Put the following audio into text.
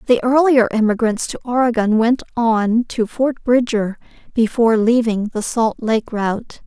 The earlier immigrants to Oregon went on to Fort Bridger before leaving the Salt Lake route.